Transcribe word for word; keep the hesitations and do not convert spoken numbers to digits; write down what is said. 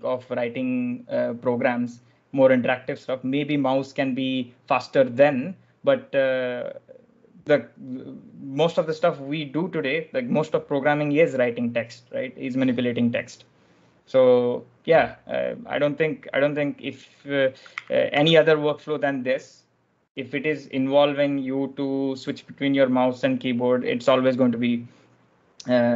of writing uh, programs, more interactive stuff. Maybe mouse can be faster then, but uh, the most of the stuff we do today, like most of programming is writing text, right? Is manipulating text. So yeah, uh, I don't think I don't think if uh, uh, any other workflow than this, if it is involving you to switch between your mouse and keyboard, it's always going to be uh,